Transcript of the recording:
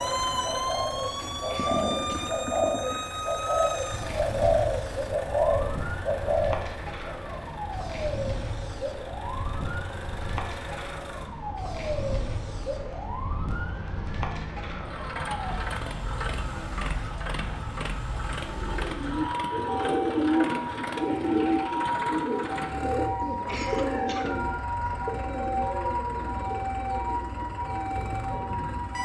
(no speech)